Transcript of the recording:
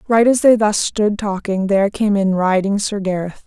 Right as they thus stood talking, there came in riding Sir Gareth.